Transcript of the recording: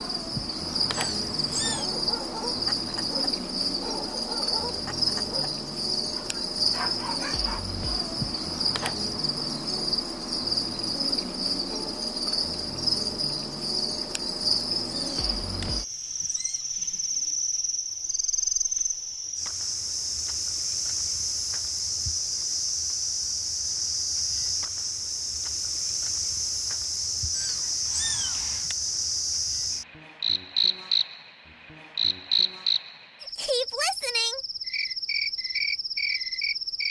Keep listening.